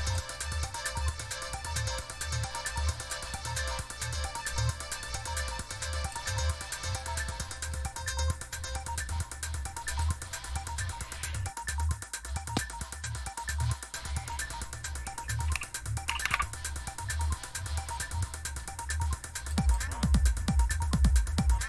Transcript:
(no speech)